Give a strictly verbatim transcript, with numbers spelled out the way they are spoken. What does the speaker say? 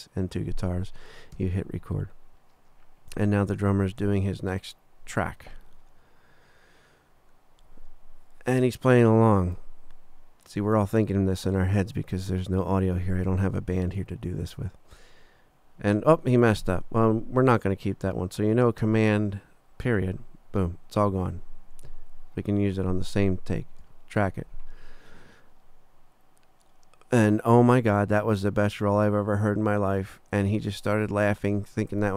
and two guitars, you hit record. And now the drummer is doing his next track. And he's playing along. See, we're all thinking this in our heads because there's no audio here. I don't have a band here to do this with. And, oh, he messed up. Well, we're not going to keep that one. So you know, command, period, boom, it's all gone. We can use it on the same take. Track it. And, oh my God, that was the best roll I've ever heard in my life. And he just started laughing, thinking that